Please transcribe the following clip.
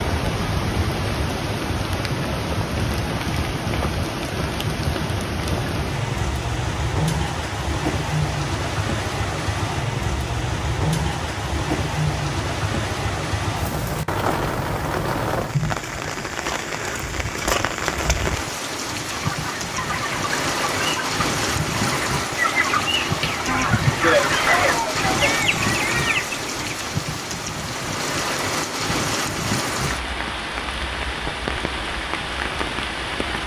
(no speech)